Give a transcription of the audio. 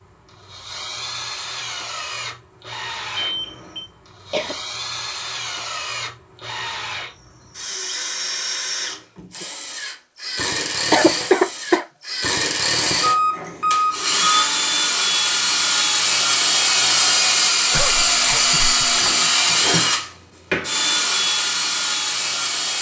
(no speech)